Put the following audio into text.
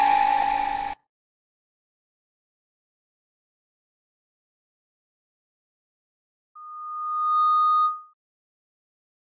(no speech)